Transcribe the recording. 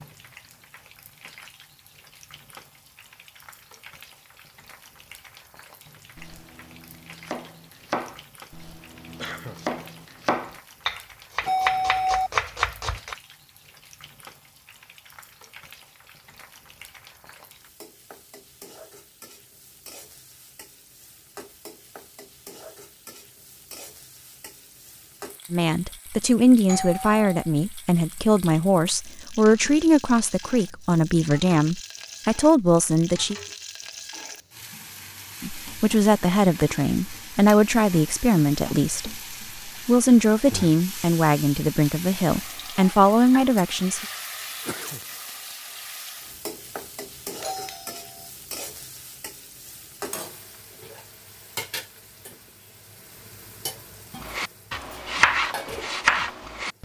Command. The 2 Indians who had fired at me and had killed my horse were retreating across the creek on a beaver dam. I told Wilson that she, which was at the head of the train, and I would try the experiment at least. Wilson drove the team and wagon to the brink of the hill, and following my directions,